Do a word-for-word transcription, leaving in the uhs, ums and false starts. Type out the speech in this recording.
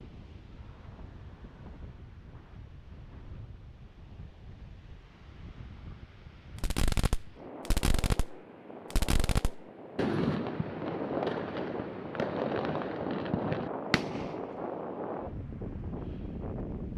(no speech)